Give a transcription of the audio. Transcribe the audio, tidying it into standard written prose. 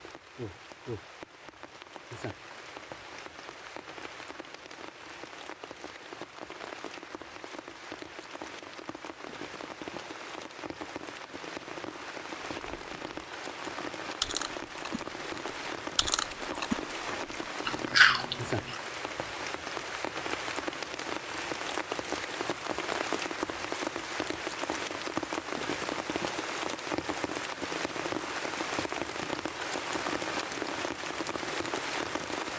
Bisa.